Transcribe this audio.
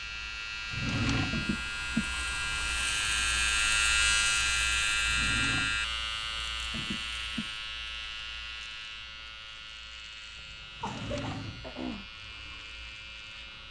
(no speech)